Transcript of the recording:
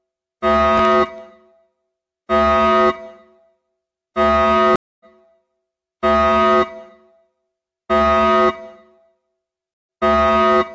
(no speech)